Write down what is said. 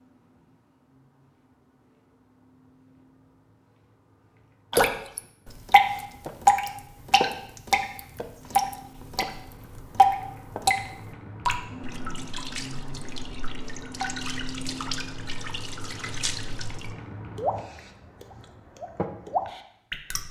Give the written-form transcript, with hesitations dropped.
(no speech)